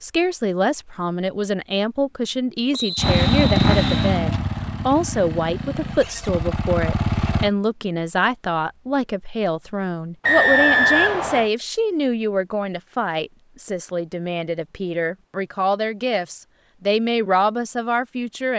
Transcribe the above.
Scarcely less prominent was an ample cushioned easy chair near the head of the bed, also white with a footstool before it, and looking, as I thought, like a pale throne. "What would Aunt Jane say if she knew you were going to fight?" Cecily demanded of Peter. "Recall their gifts. They may rob us of our future